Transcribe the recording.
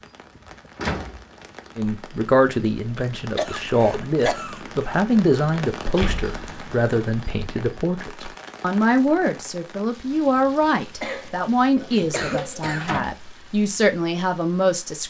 in regard to the invention of the Shaw myth of having designed a poster rather than painted a portrait. On my word, Sir Philip, you are right. That wine is the best I had. You certainly have a most descriptive